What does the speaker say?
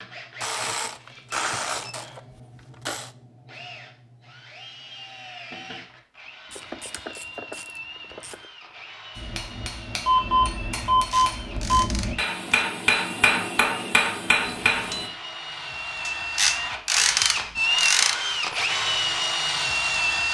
(no speech)